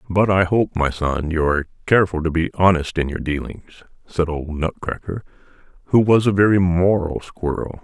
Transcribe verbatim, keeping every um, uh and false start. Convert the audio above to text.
"But I hope, my son, you're careful to be honest in your dealings," said Old Nutcracker, who was a very moral squirrel.